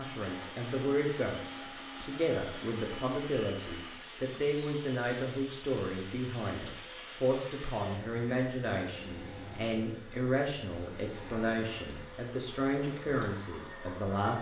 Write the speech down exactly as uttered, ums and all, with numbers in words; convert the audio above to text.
utterance of the word ghost, together with the probability that there was a neighbourhood story behind it, forced upon her imagination an irrational explanation of the strange occurrences of the last